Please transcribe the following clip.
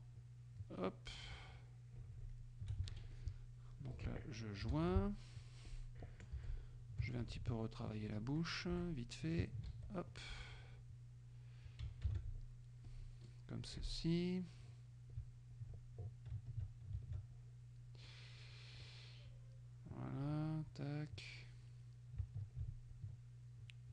Hop. Donc là, je joins. Je vais un petit peu retravailler la bouche, vite fait. Hop. Comme ceci. Voilà, tac.